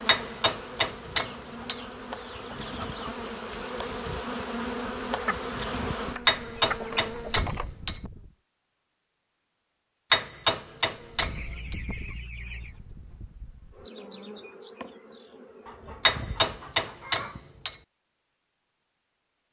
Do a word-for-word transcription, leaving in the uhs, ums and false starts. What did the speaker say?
(no speech)